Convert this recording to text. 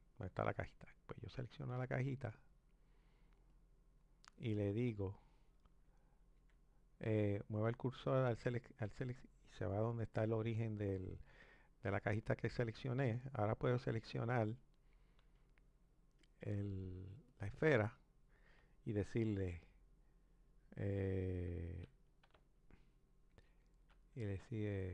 ¿Dónde está la cajita? Pues yo selecciono la cajita y le digo mueva el cursor al select y se va donde está el origen de la cajita que seleccioné. Ahora puedo seleccionar la esfera y decirle